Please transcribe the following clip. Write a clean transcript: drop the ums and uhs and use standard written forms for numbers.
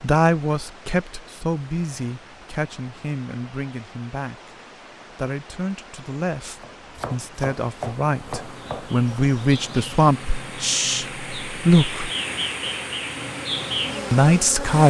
that I was kept so busy catching him and bringing him back that I turned to the left instead of the right. When we reached the swamp, shh, look! Night sky